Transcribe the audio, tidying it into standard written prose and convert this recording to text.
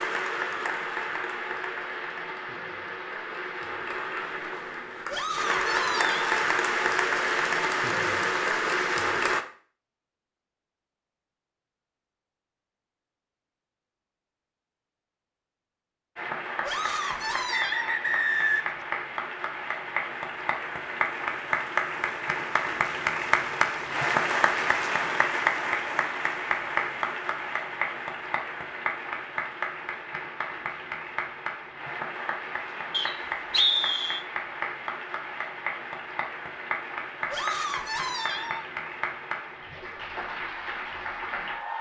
(no speech)